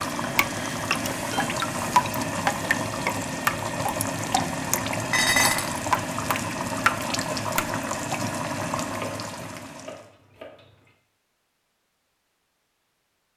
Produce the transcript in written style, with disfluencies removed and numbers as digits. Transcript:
(no speech)